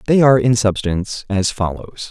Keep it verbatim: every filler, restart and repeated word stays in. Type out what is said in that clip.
They are in substance as follows.